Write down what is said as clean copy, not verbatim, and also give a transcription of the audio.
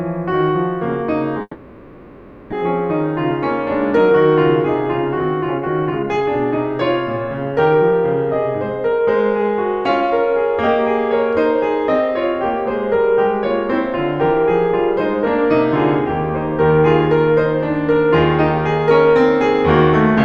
(no speech)